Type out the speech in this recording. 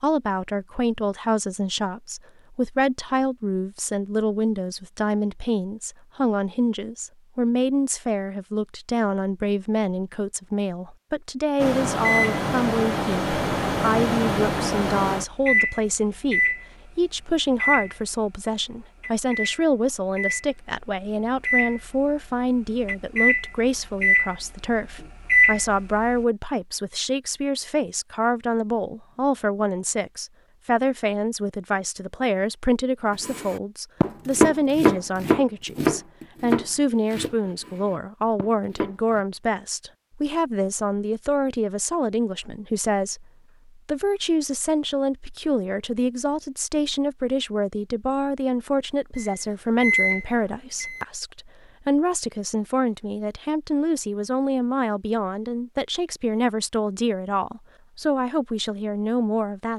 All about are quaint old houses and shops, with red tiled roofs and little windows with diamond panes hung on hinges, where maidens fair have looked down on brave men in coats of mail. But today it is all a crumbling heap. Ivy, rooks, and daws hold the place in fee, each pushing hard for sole possession. I sent a shrill whistle and a stick that way, and out ran 4 fine deer that loped gracefully across the turf. I saw briarwood pipes with Shakespeare's face carved on the bowl, all for 1 and 6. Feather fans with advice to the players printed across the folds, the 7 ages on handkerchiefs, and souvenir spoons galore, all warranted Gorham's best. We have this on the authority of a solid Englishman, who says, "The virtues essential and peculiar to the exalted station of British worthy debar the unfortunate possessor from entering paradise." Asked, and Rusticus informed me that Hampton Lucy was only a mile beyond, and that Shakespeare never stole deer at all, so I hope we shall hear no more of that